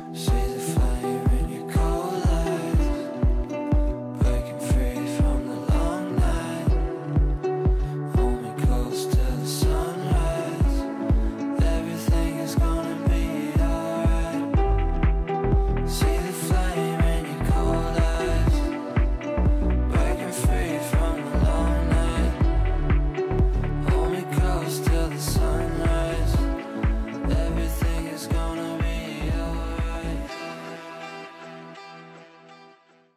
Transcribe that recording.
(no speech)